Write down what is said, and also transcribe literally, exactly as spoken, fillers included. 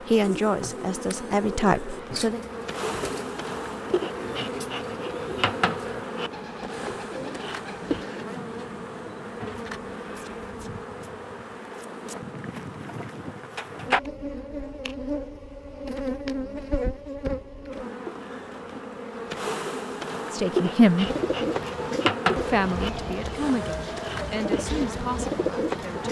he enjoys, as does every type. So they taking him, the family, to be at home again, and as soon as possible.